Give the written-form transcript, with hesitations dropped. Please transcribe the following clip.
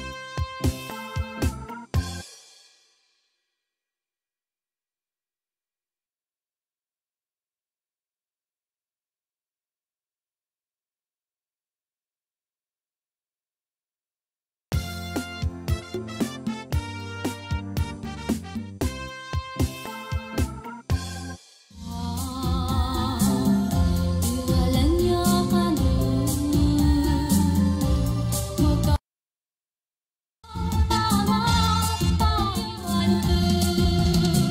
(no speech)